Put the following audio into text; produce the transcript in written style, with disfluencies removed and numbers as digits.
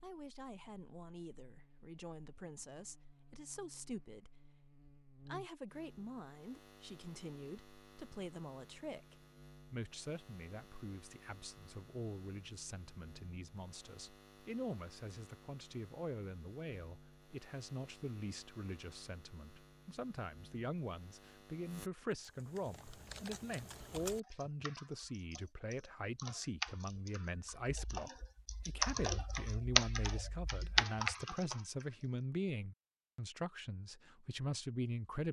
"I wish I hadn't one either," rejoined the princess. "It is so stupid. I have a great mind," she continued, "to play them all a trick." Most certainly that proves the absence of all religious sentiment in these monsters. Enormous as is the quantity of oil in the whale, it has not the least religious sentiment. Sometimes the young ones begin to frisk and romp, and at length all plunge into the sea to play at hide-and-seek among the immense ice block. A cabin, the only one they discovered, announced the presence of a human being. Instructions, which must have been incredibly